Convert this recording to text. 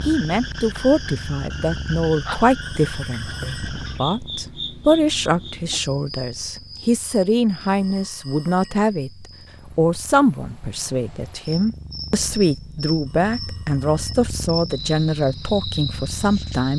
He meant to fortify that knoll quite differently. But Boris shrugged his shoulders. His Serene Highness would not have it, or someone persuaded him. The suite drew back, and Rostov saw the general talking for some time